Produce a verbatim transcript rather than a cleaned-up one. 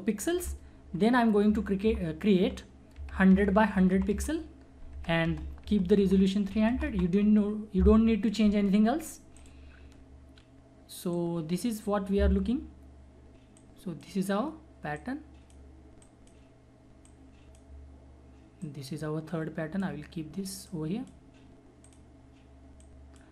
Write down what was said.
pixels. Then I'm going to create uh, create one hundred by one hundred pixel and keep the resolution three hundred. You didn't know, you don't need to change anything else. So this is what we are looking. So this is our pattern. This is our third pattern. I will keep this over here.